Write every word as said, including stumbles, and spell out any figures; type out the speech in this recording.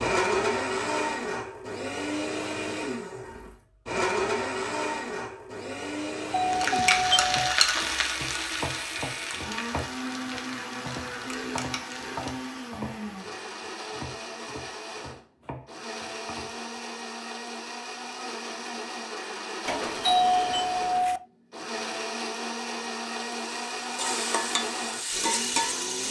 (no speech)